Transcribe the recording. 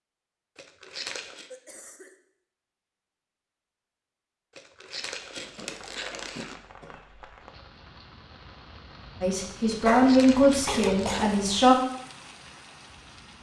His brown wrinkled skin and his shock